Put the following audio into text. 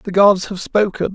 The gods have spoken.